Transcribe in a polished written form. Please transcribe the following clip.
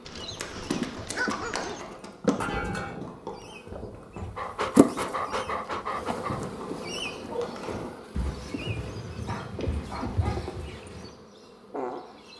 (no speech)